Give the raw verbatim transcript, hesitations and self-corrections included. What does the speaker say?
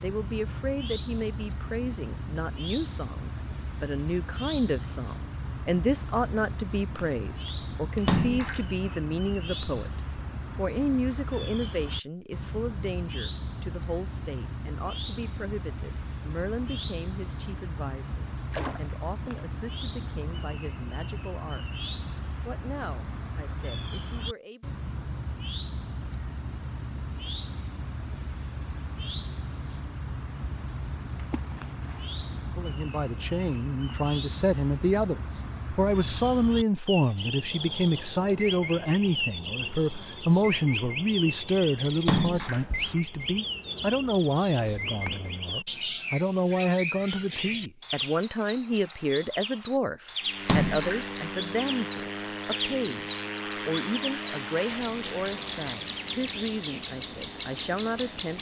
They will be afraid that he may be praising not new songs, but a new kind of song, and this ought not to be praised, or conceived to be the meaning of the poet. For any musical innovation is full of danger to the whole state, and ought to be prohibited. Merlin became his chief adviser, and often assisted the king by his magical arts. "What now?" I said. "If he were able to..." pulling him by the chain and trying to set him at the others. For I was solemnly informed that if she became excited over anything, or if her emotions were really stirred, her little heart might cease to beat. I don't know why I had gone to New York. I don't know why I had gone to the tea. At one time he appeared as a dwarf, at others as a damsel, a page, or even a greyhound or a stag. For this reason, I said, I shall not attempt